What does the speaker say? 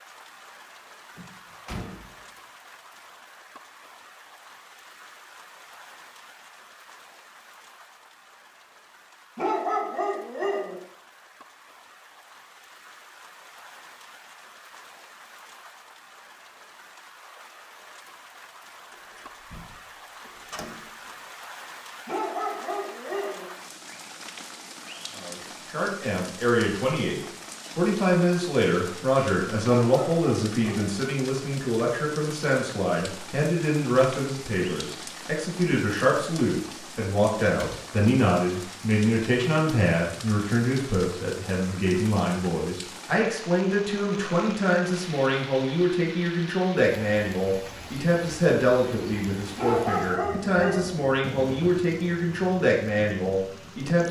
Chart M, Area 28. 45 minutes later, Roger, as unruffled as if he'd been sitting listening to a lecture from the Sandslide, handed in the rest of his papers, executed a sharp salute, and walked out. Then he nodded, made a notation on a pad, and returned to his post at the head of the gaping line of boys. I explained it to him 20 times this morning while you were taking your control deck manual. He tapped his head delicately with his forefinger. 20 times this morning while you were taking your control deck manual. He tapped